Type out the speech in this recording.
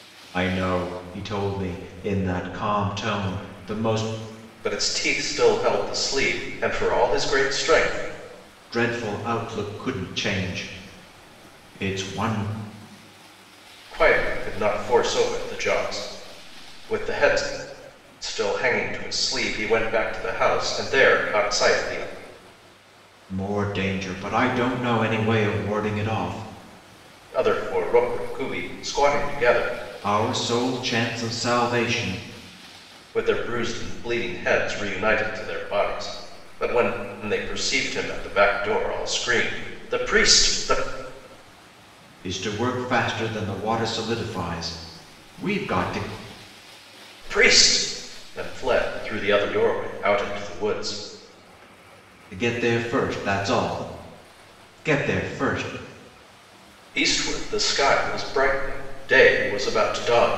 I know, he told me, in that calm tone, But its teeth still held the sleeve, and for all his great strength, dreadful outlook couldn't change. It's one. Quietly could not force open the jaws. With the head still hanging to his sleeve, he went back to the house, and there caught sight of the other. More danger, but I don't know any way of warding it off. Other four Rokubi squatting together. Our sole chance of salvation. With their bruised and bleeding heads reunited to their bodies. But when they perceived him at the back door, all screamed, "The priest! Is to work faster than the water solidifies. We've got to... Priest! And fled through the other doorway, out into the woods. To get there first, that's all. Get there first. Eastward, the sky was brightening. Day was about to dawn.